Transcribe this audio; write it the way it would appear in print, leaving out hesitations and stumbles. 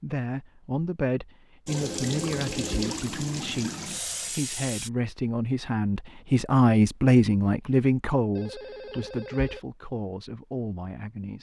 There, on the bed, in a familiar attitude between the sheets, his head resting on his hand, his eyes blazing like living coals, was the dreadful cause of all my agonies.